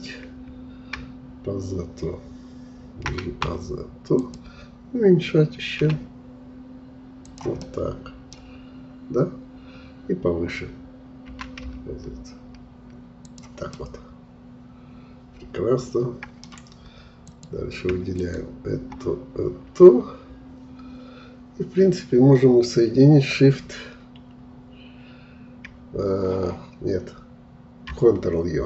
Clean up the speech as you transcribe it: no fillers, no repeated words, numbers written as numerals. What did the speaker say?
azetu i azetu уменьшать się. Вот так. Да? И повыше. Так вот. Прекрасно. Дальше выделяем эту. И в принципе можем соединить Shift. Нет. Ctrl-U.